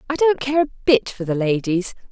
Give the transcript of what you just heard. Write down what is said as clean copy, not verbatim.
I don't care a bit for the ladies.